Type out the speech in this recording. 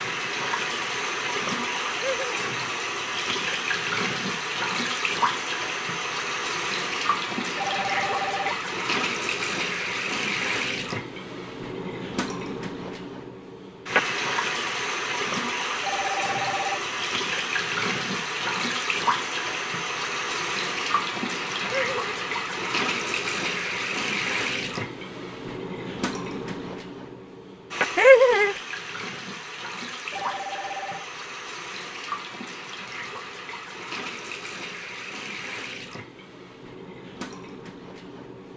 (no speech)